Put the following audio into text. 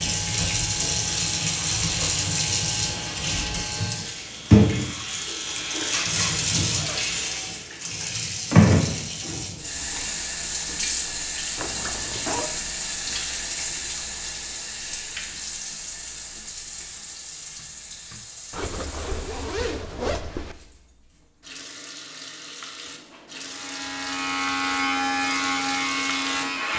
(no speech)